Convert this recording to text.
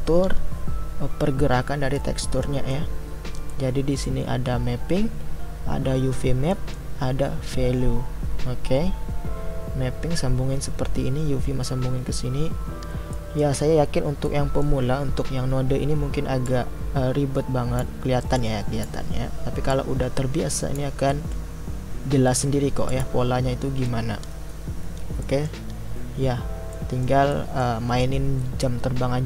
mengatur pergerakan dari teksturnya ya. Jadi di sini ada mapping, ada UV map, ada value. Oke. Mapping sambungin seperti ini, UV sambungin ke sini. Ya, saya yakin untuk yang pemula, untuk yang node ini mungkin agak ribet banget kelihatannya. Tapi kalau udah terbiasa ini akan jelas sendiri kok ya polanya itu gimana. Oke. Ya, tinggal mainin jam terbang aja.